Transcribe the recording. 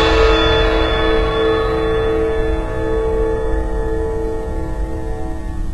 (no speech)